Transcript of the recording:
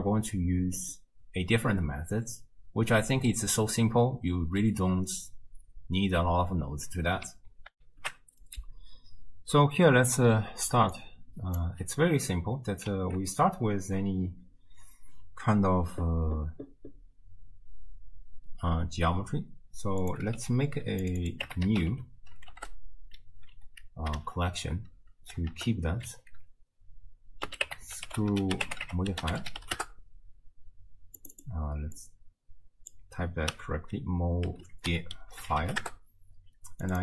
going to use a different methods, which I think is so simple, you really don't need a lot of nodes to that. So here let's start. It's very simple that we start with any kind of geometry. So let's make a new collection to keep that screw modifier. Let's type that correctly, modifier, and I